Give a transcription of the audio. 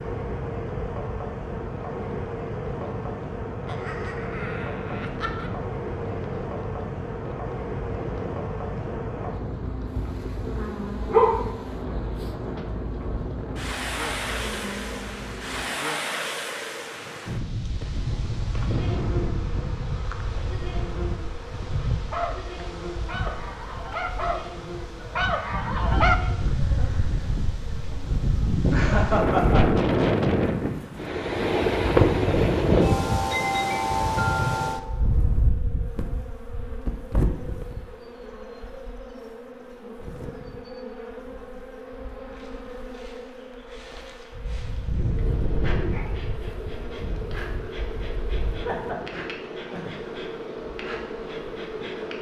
(no speech)